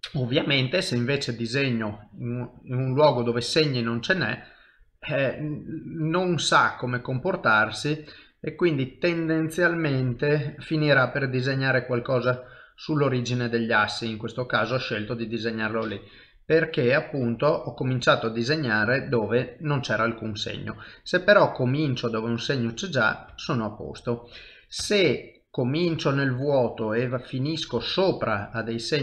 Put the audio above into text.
Ovviamente se invece disegno in un luogo dove segni non ce n'è, non sa come comportarsi e quindi tendenzialmente finirà per disegnare qualcosa sull'origine degli assi. In questo caso ho scelto di disegnarlo lì perché appunto ho cominciato a disegnare dove non c'era alcun segno. Se però comincio dove un segno c'è già, sono a posto. Se comincio nel vuoto e finisco sopra a dei segni